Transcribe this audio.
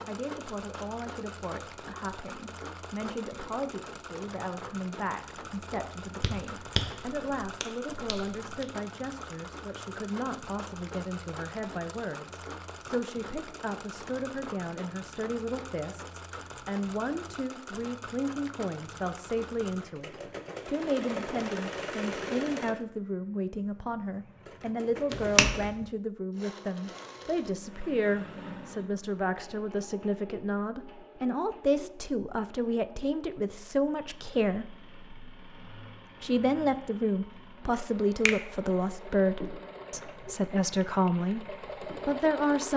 I did report on all I could report happened, mentioned apologetically that I was coming back, and stepped into the train. And at last the little girl understood by gestures what she could not possibly get into her head by words. So she picked up the skirt of her gown in her sturdy little fists, and 1, 2, 3 clinking coins fell safely into it. 2 maiden attendants went in and out of the room waiting upon her, and the little girl ran into the room with them. "They disappear," said Mr. Baxter with a significant nod. "And all this, too, after we had tamed it with so much care." She then left the room, possibly to look for the lost bird, said Esther calmly. "But there are some